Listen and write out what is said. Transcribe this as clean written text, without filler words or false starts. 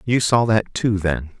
You saw that too, then.